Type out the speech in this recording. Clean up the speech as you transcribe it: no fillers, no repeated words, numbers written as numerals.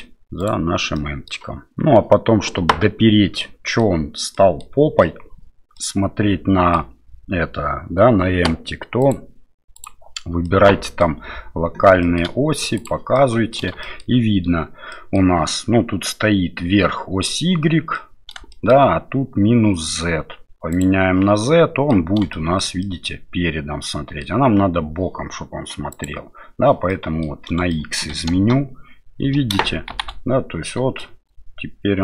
за нашим энтиком. Ну а потом, чтобы допереть, что он стал попой смотреть на это, да, на эмтик, то выбирайте там локальные оси, показывайте, и видно у нас, ну тут стоит вверх ось Y, да, а тут минус Z. Поменяем на Z, он будет у нас, видите, передом смотреть, а нам надо боком, чтобы он смотрел, да, поэтому вот на X изменю, и видите, да, то есть вот теперь